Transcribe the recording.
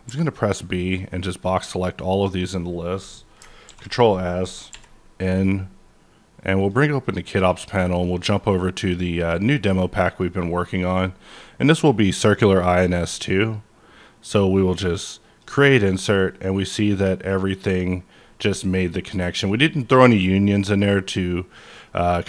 I'm just going to press B and just box select all of these in the list. Control S, N, and we'll bring open the KitOps panel and we'll jump over to the new demo pack we've been working on. And this will be Circular INS2. So we will just create insert, and we see that everything just made the connection. We didn't throw any unions in there to kind